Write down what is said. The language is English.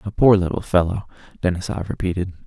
"A poor little fellow," Denísov repeated.